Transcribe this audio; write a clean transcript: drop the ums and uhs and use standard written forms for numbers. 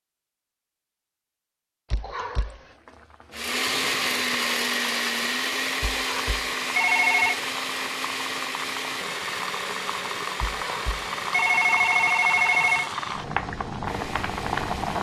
(no speech)